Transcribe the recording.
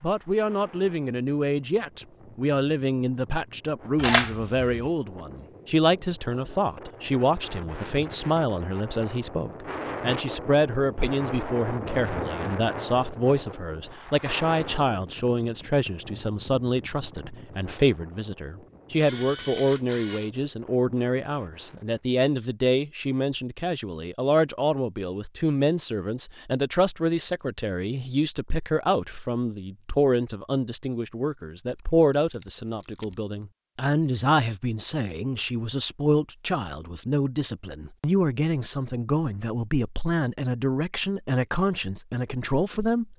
But we are not living in a new age yet. We are living in the patched-up ruins of a very old one. She liked his turn of thought. She watched him with a faint smile on her lips as he spoke, and she spread her opinions before him carefully in that soft voice of hers, like a shy child showing its treasures to some suddenly trusted and favored visitor. She had worked for ordinary wages and ordinary hours, and at the end of the day she mentioned casually a large automobile with 2 men servants and a trustworthy secretary used to pick her out from the torrent of undistinguished workers that poured out of the synoptical building. And as I have been saying, she was a spoilt child with no discipline. You are getting something going that will be a plan and a direction and a conscience and a control for them?